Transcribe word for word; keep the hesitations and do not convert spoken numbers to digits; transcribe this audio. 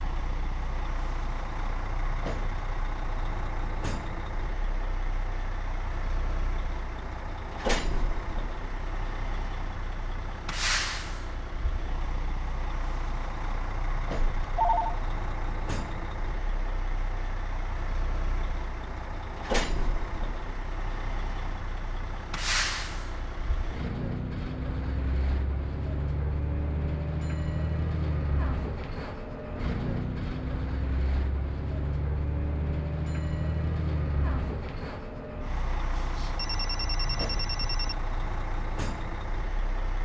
(no speech)